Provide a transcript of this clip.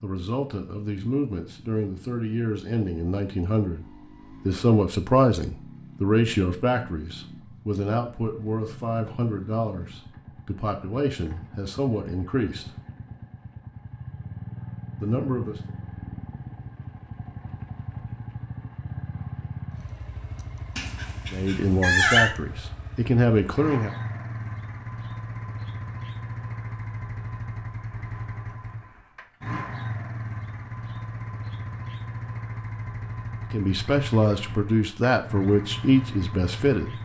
the resultant of these movements during the 30 years ending in 1900. It is somewhat surprising, the ratio of factories with an output worth $500 to population has somewhat increased. The number of made in larger factories. It can have a clearinghouse. Can be specialized to produce that for which each is best fitted.